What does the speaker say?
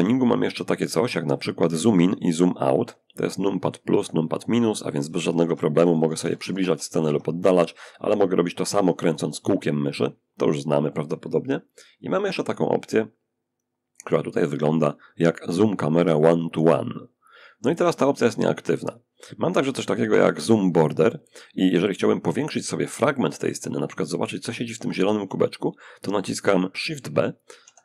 W tuningu mam jeszcze takie coś jak na przykład zoom in i zoom out. To jest numpad plus, numpad minus, a więc bez żadnego problemu mogę sobie przybliżać scenę lub oddalać, ale mogę robić to samo kręcąc kółkiem myszy. To już znamy prawdopodobnie. I mamy jeszcze taką opcję, która tutaj wygląda jak zoom camera one to one. No i teraz ta opcja jest nieaktywna. Mam także coś takiego jak zoom border i jeżeli chciałbym powiększyć sobie fragment tej sceny, na przykład zobaczyć co siedzi w tym zielonym kubeczku, to naciskam Shift B